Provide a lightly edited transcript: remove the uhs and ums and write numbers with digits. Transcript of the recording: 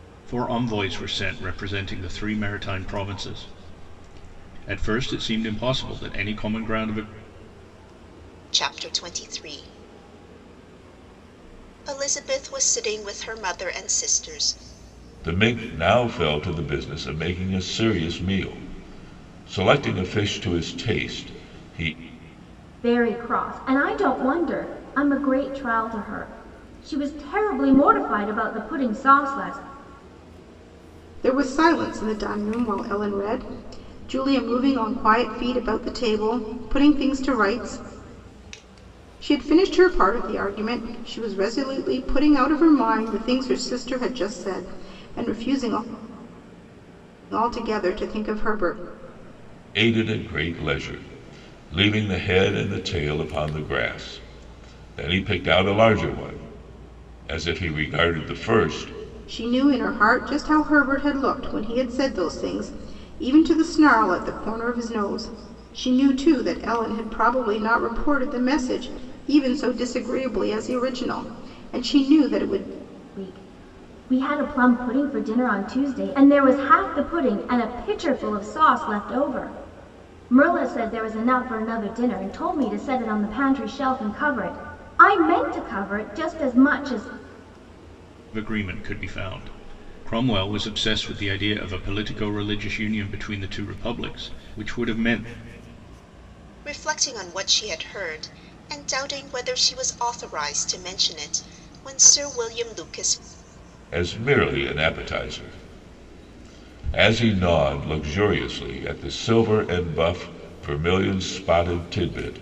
4 envoys were sent representing the 3 maritime provinces. At first it seemed impossible that any common ground of Chapter 23. Elizabeth was sitting with her mother and sisters. The mink now fell to the business of making a serious meal. Selecting a fish to his taste, he... Very cross, and I don't wonder. I'm a great trial to her. She was terribly mortified about the pudding sauce last. There was silence in the dining room while Ellen read, Julia moving on quiet feet about the table, putting things to rights. She had finished her part of the argument. She was resolutely putting out of her mind the things her sister had just said, and refusing altogether to think of Herbert. Ate at great leisure, leaving the head and the tail upon the grass. Then he picked out a larger one, as if he regarded the first. She knew in her heart just how Herbert had looked when he had said those things, even to the snarl at the corner of his nose. She knew, too, that Ellen had probably not reported the message, even so disagreeably as the original, and she knew that it would... We had a plum pudding for dinner on Tuesday, and there was half the pudding and a pitcher full of sauce left over. Merla said there was enough for another dinner and told me to set it on the pantry shelf and cover it. I meant to cover it just as much as... agreement could be found. Cromwell was obsessed with the idea of a politico-religious union between the 2 republics, which would have meant... Reflecting on what she had heard, and doubting whether she was authorized to mention it, when Sir William Lucas... as merely an appetizer. As he gnawed luxuriously at the silver and buff vermilion-spotted tidbit,